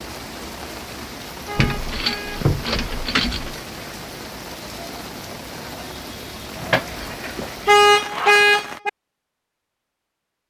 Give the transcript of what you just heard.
(no speech)